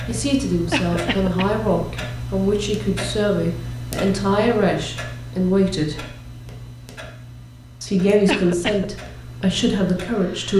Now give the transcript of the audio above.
He seated himself on a high rock on which he could survey the entire Resh and waited. He gave his consent. I should have the courage to